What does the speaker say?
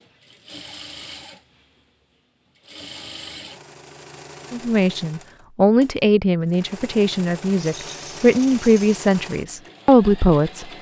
Information, only to aid him in the interpretation of music written in previous centuries, probably poets.